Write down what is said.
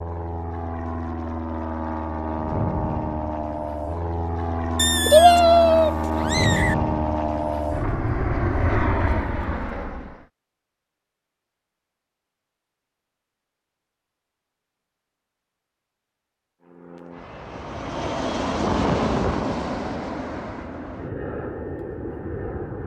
(no speech)